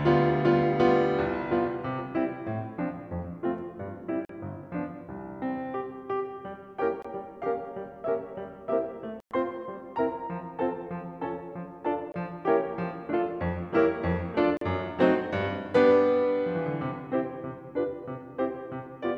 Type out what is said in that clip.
(no speech)